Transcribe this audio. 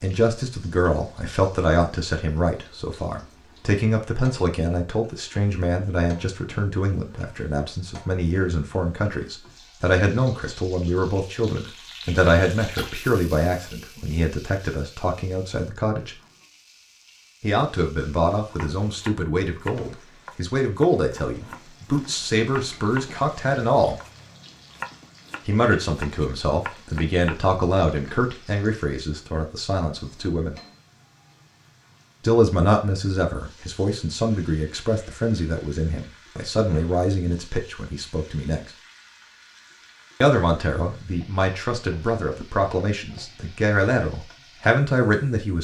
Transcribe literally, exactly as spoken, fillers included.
In justice to the girl, I felt that I ought to set him right, so far. Taking up the pencil again, I told this strange man that I had just returned to England after an absence of many years in foreign countries, that I had known Crystal when we were both children, and that I had met her purely by accident when he had detected us talking outside the cottage. He ought to have been bought off with his own stupid weight of gold. His weight of gold, I tell you. Boots, saber, spurs, cocked hat, and all. He muttered something to himself, and began to talk aloud in curt, angry phrases toward out the silence with the two women. Still as monotonous as ever, his voice in some degree expressed the frenzy that was in him, by suddenly rising in its pitch when he spoke to me next. The other Montero, the my trusted brother of the proclamations, the guerrillero, haven't I written that he was